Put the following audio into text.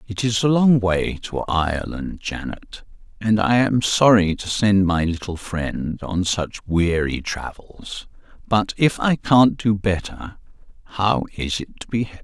"It is a long way to Ireland, Janet, and I am sorry to send my little friend on such weary travels. But if I can't do better, how is it to be